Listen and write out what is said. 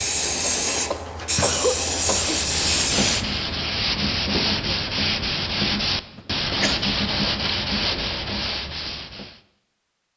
(no speech)